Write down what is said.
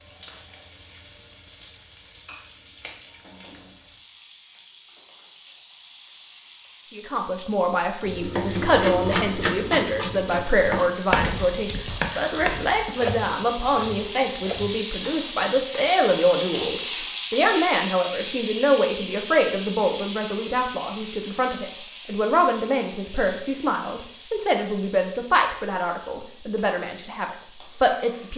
He accomplished more by a free use of his cudgel in defence of the offender than by prayer or divine exhortation. But reflect, madame, upon the effect which will be produced by the sale of your jewels. The young man, however, seemed in no way to be afraid of the bold and resolute outlaw who stood in front of him, and when Robin demanded his purse he smiled, and said it would be better to fight for that article, and the better man should have it. But it's the